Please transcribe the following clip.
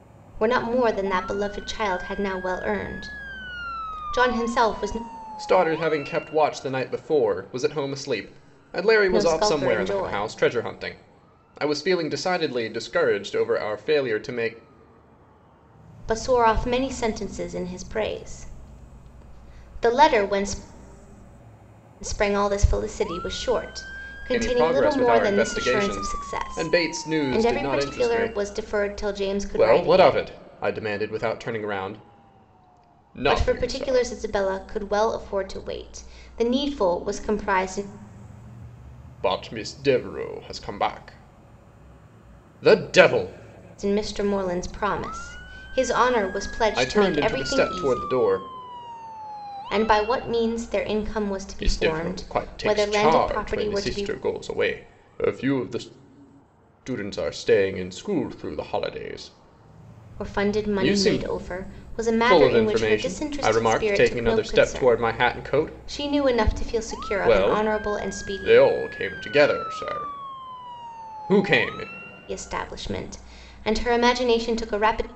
were not more than that beloved child had now well earned. John himself was Stoddard, having kept watch the night before, was at home asleep, and Larry was off somewhere in the house treasure hunting. I was feeling decidedly discouraged over our failure to make... but swore off many sentences in his praise. The letter whence sprang all this felicity was short, containing little more than this assurance of success, and Bates' news and every particular was deferred till James could write again. Well, what of it? I demanded without turning around. Nothing, but for particulars Isabella could well afford to wait. The needful was comprised in... But Miss Devereux has come back. The devil! In Mr. Morland's promise. His honor was pledged to make everything easy. I turned into the step toward the door. And by what means their income was to be formed, whether landed property were to be... Miss sister goes away. A few of the students are staying in school through the holidays. Or funded money made over, was a matter in which her disinterested spirit taking another step toward my hat and coat. She knew enough to feel secure of an honorable and speedy... They all came together, sir. Who came? ...establishment, and her imagination took a rapid